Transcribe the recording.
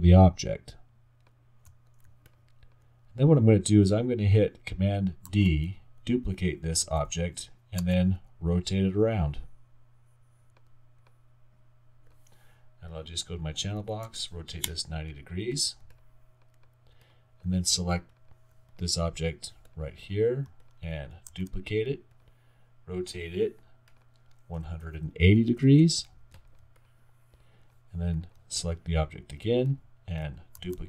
the object. Then what I'm going to do is I'm going to hit Command D, duplicate this object, and then rotate it around. And I'll just go to my channel box, rotate this 90 degrees, and then select this object right here and duplicate it, rotate it 180 degrees, and then select the object again and duplicate